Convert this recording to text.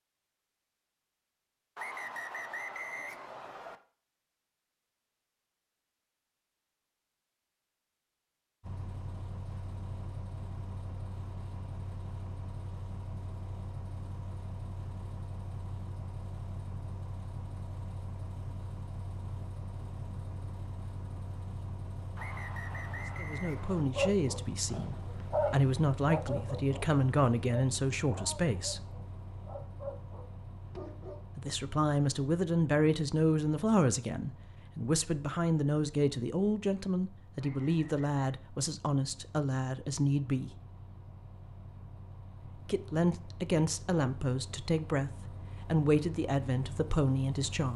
No pony chaise to be seen, and it was not likely that he had come and gone again in so short a space. At this reply Mr. Witherden buried his nose in the flowers again, and whispered behind the nosegay to the old gentleman that he believed the lad was as honest a lad as need be. Kit leant against a lamp-post to take breath, and waited the advent of the pony and his charge.